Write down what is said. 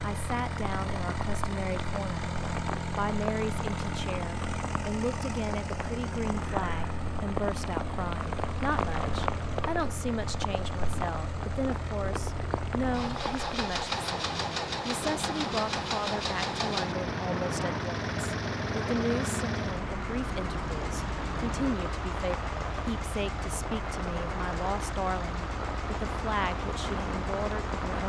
I sat down in our customary corner, by Mary's empty chair, and looked again at the pretty green flag, and burst out crying. Not much. I don't see much change myself, but then of course, no, he's pretty much the same. Necessity brought the father back to London almost at once, but the news sent home at brief intervals continued to be faithful. Keepsake to speak to me of my lost darling, with the flag which she had embroidered with her